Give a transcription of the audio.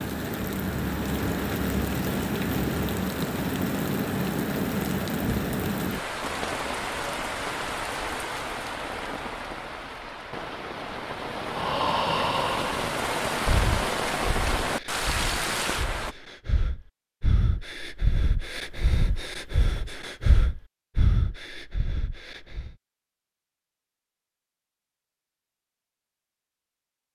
(no speech)